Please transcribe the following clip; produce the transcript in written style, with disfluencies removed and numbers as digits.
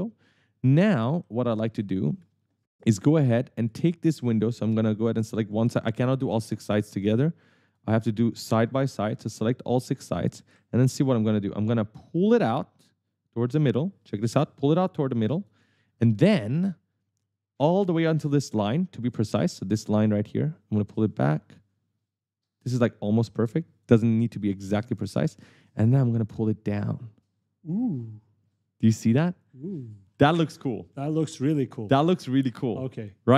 Now, what I like to do is go ahead and take this window. So I'm going to go ahead and select one side. I cannot do all 6 sides together. I have to do side by side. So select all 6 sides and then see what I'm going to do. I'm going to pull it out towards the middle. Check this out. Pull it out toward the middle. And then all the way until this line, to be precise. So this line right here, I'm going to pull it back. This is like almost perfect. Doesn't need to be exactly precise. And then I'm going to pull it down. Ooh. Do you see that? Ooh. That looks cool. That looks really cool. That looks really cool. Okay. Right?